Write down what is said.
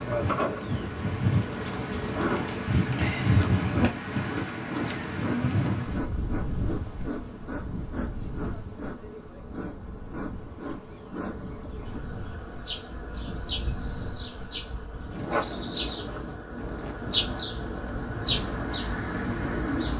(no speech)